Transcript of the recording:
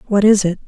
What is it?